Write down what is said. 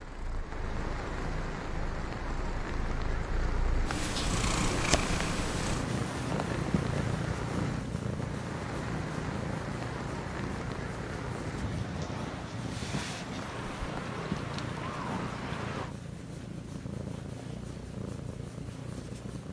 (no speech)